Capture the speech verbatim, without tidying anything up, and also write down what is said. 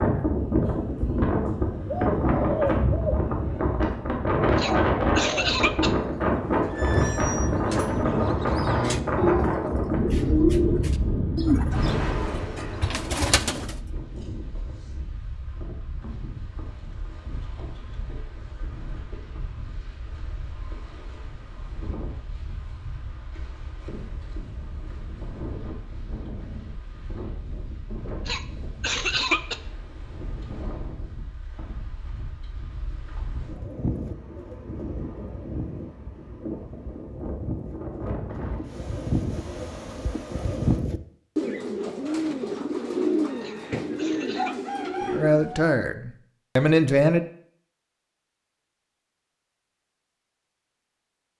Rather tired. Eminent vanity.